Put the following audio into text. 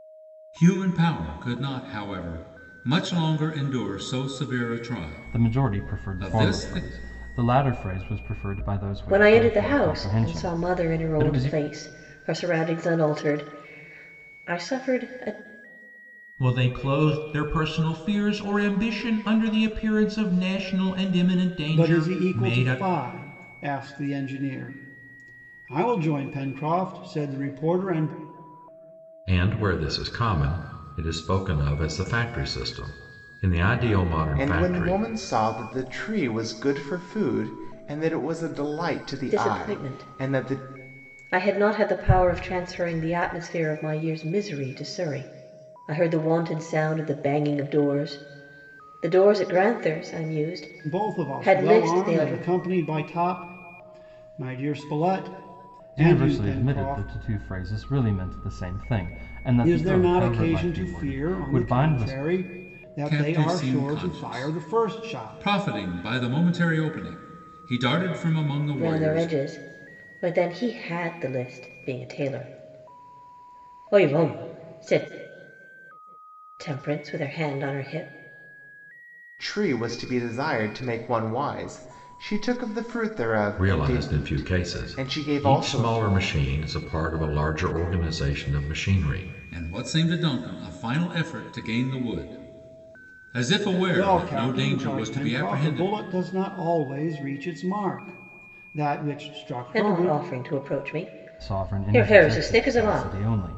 Human power could not, however, much longer endure so severe a trial. The majority preferred the former phrase. The latter phrase was preferred by those with When I entered the house and saw Mother in her old place, her surroundings unaltered, I suffered a... Will they clothe their personal fears or ambition under the appearance of national and imminent danger? But is he equal to 5? Asked the engineer. I will join Pencroft, said the reporter, and where this is common, it is spoken of as the factory system. In the ideal modern factory... And when the woman saw that the tree was good for food, and that it was a delight to the eye, and that I had not had the power of transferring the atmosphere of my year's misery to Surrey. I heard the wonted sound of the banging of doors. The doors at Granthur's, I mused, both of us had lifts and accompanied by Top, my dear Spilett, universally admitted that the two phrases really meant the same thing, and that is there not occasion to fear, on the contrary, that they are sure to fire the first shot? Profiting by the momentary opening, he darted from among the warriors. Their edges, but then he had the list, being a tailor. "Oi, Rum," said Temperance, with her hand on her hip. Tree was to be desired to make one wise. She took of the fruit thereof, realized in few cases. And she gave each smaller machine is a part of a larger organization of machinery. And what seemed to Duncan a final effort to gain the wood. As if aware that no danger was to be apprehended. The bullet does not always reach its mark. That which struck her... And not offering to approach me. Your hair is as thick as a mop.